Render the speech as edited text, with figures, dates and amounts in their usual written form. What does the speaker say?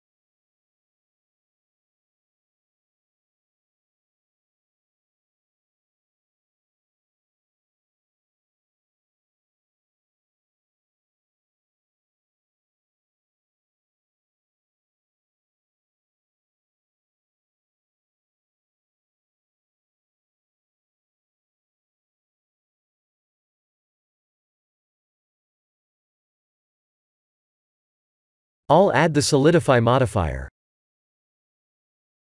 I'll add the solidify modifier.